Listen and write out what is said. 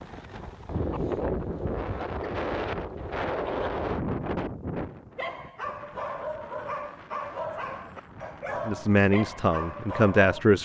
This is Manning's tongue and come to ask for his